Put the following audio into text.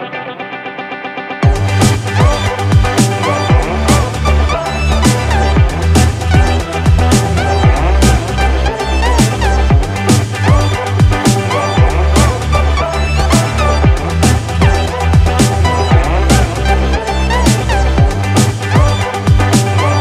(no speech)